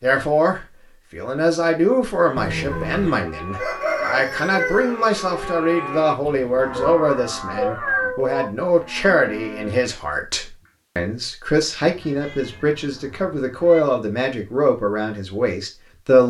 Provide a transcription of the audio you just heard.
Therefore, feeling as I do for my ship and my men, I cannot bring myself to read the holy words over this man who had no charity in his heart. Chris hiking up his breeches to cover the coil of the magic rope around his waist, the